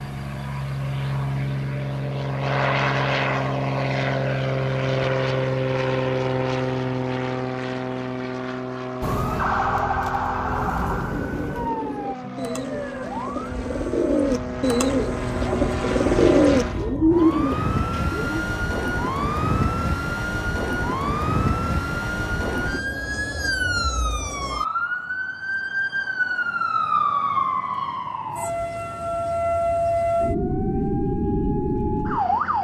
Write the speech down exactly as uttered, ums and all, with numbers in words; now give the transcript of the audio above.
(no speech)